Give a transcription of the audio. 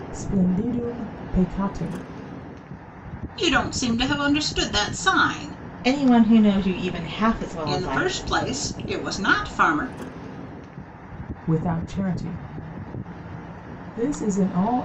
Splendidum peccatum. You don't seem to have understood that sign. Anyone who knows you even half as well as I... In the first place, it was not farmer. Without charity. This is in all